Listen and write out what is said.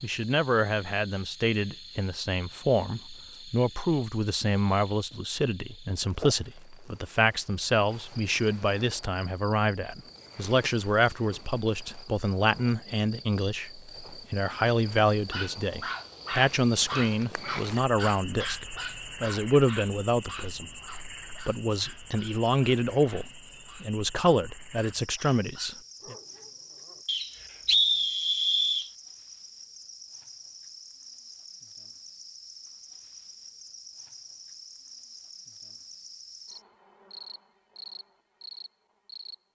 We should never have had them stated in the same form, nor proved with the same marvellous lucidity and simplicity, but the facts themselves we should by this time have arrived at. His lectures were afterwards published both in Latin and English, and are highly valued to this day. The patch on the screen was not a round disc, as it would have been without the prism, but was an elongated oval, and was colored at its extremities.